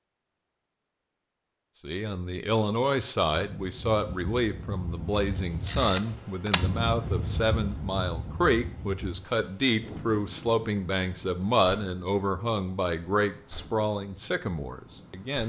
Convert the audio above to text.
See, on the Illinois side, we sought relief from the blazing sun within the mouth of 7 Mile Creek, which is cut deep through sloping banks of mud and overhung by great sprawling sycamores. Again,